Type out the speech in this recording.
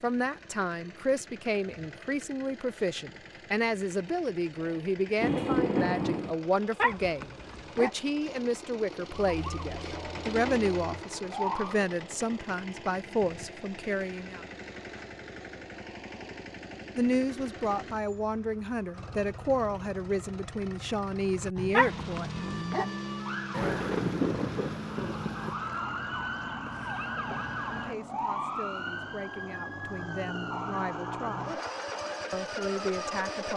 From that time, Chris became increasingly proficient, and as his ability grew, he began to find Magic a wonderful game, which he and Mr. Wicker played together. The revenue officers were prevented sometimes by force from carrying out. The news was brought by a wandering hunter that a quarrel had arisen between the Shawnees and the Iroquois. In case of hostilities breaking out between them and rival tribes, through the attack upon